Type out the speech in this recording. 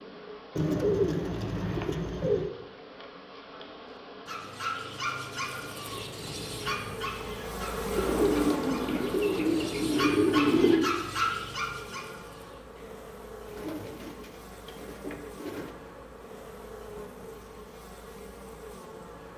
(no speech)